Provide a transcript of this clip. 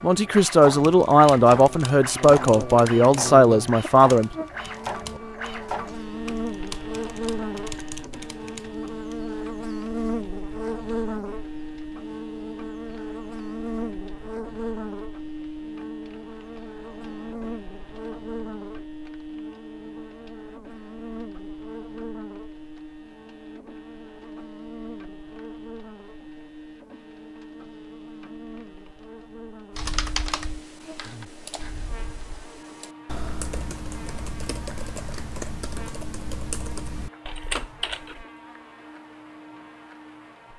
Monte Cristo is a little island I've often heard spoke of by the old sailors my father employed.